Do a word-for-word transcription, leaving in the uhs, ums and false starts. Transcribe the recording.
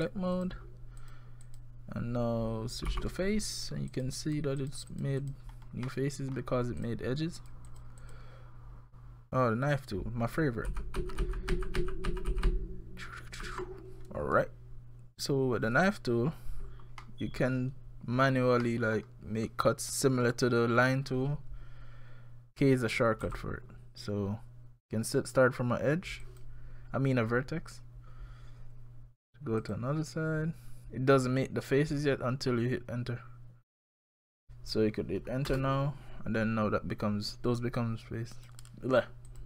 mode, and now switch to face, and you can see that it's made new faces because it made edges. Oh, the knife tool, my favorite. Alright, so with the knife tool you can manually like make cuts similar to the line tool. K is a shortcut for it, so you can sit, start from an edge, I mean a vertex, go to another side. It doesn't make the faces yet until you hit enter, so you could hit enter now, and then now that becomes those becomes face. Blah.